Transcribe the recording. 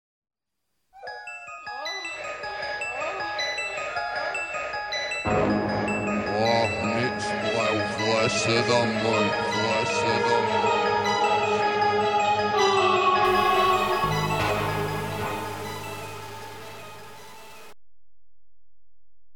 (no speech)